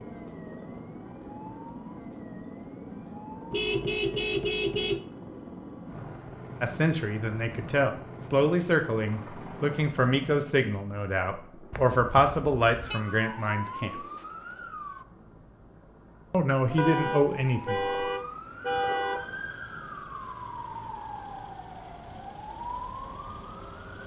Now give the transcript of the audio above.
A sentry, then they could tell. Slowly circling, looking for Miko's signal, no doubt, or for possible lights from Grantline's camp. Oh no, he didn't owe anything.